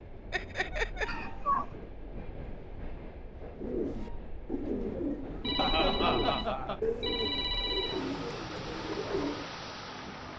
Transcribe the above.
(no speech)